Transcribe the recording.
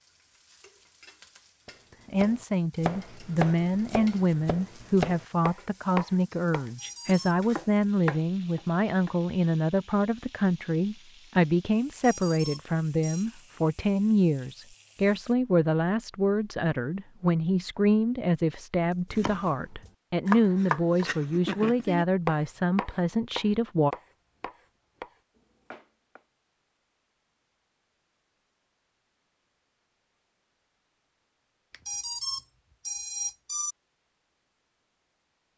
and sainted the men and women who have fought the cosmic urge. As I was then living with my uncle in another part of the country, I became separated from them for 10 years. Scarcely were the last words uttered when he screamed as if stabbed to the heart. At noon the boys were usually gathered by some pleasant sheet of water